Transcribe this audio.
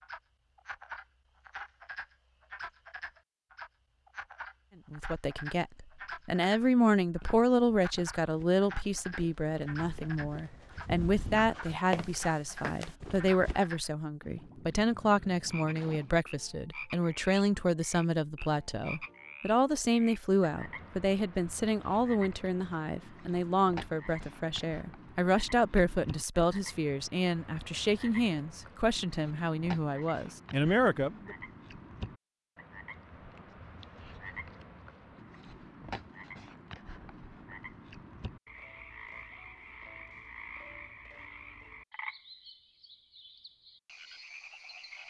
with what they can get. And every morning the poor little wretches got a little piece of bee bread and nothing more. And with that they had to be satisfied, though they were ever so hungry. By 10 o'clock next morning we had breakfasted, and were trailing toward the summit of the plateau. But all the same they flew out, for they had been sitting all the winter in the hive, and they longed for a breath of fresh air. I rushed out barefoot and dispelled his fears, and, after shaking hands, questioned him how he knew who I was. In America,